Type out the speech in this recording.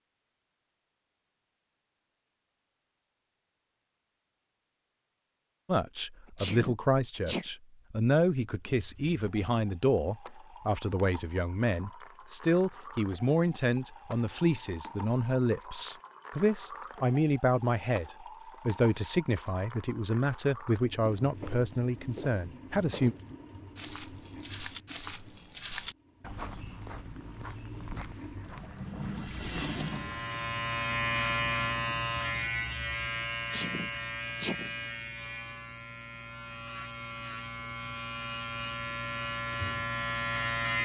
Much of Little Christchurch, and though he could kiss Eva behind the door, after the ways of young men, still he was more intent on the fleeces than on her lips. For this I merely bowed my head, as though to signify that it was a matter with which I was not personally concerned. Had assumed